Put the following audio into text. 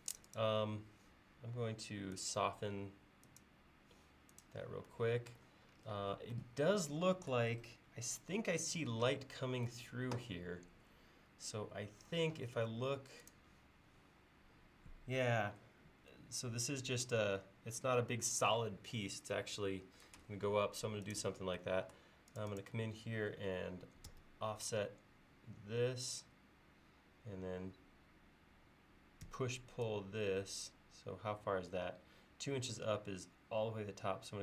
I'm going to soften that real quick. It does look like, I think I see light coming through here. So I think if I look, yeah, so this is just it's not a big solid piece. It's actually going to go up, so I'm going to do something like that. I'm going to come in here and offset this, and then push-pull this. So how far is that? 2 inches up is all the way to the top. So I'm